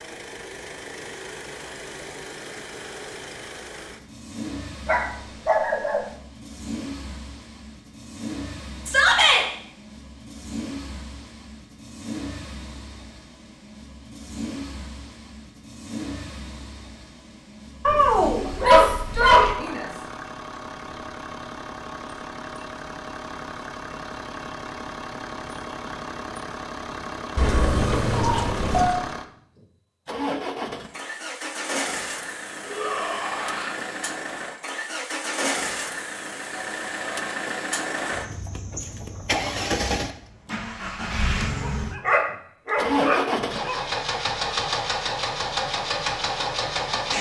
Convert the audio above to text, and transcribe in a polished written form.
(no speech)